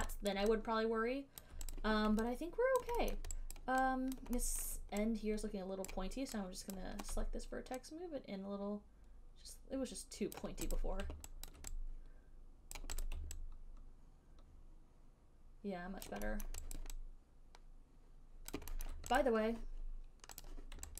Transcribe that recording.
then I would probably worry. But I think we're okay. This end here is looking a little pointy, so I'm just gonna select this vertex, move it in a little. It was just too pointy before. Yeah, much better. By the way,